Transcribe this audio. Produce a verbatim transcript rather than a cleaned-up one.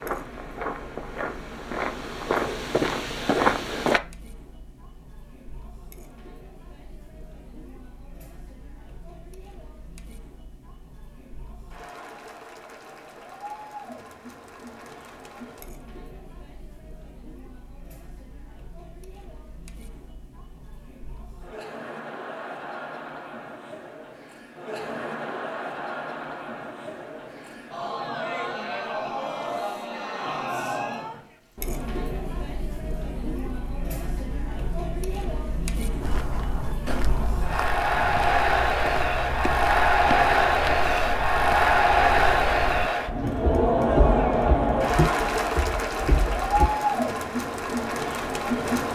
(no speech)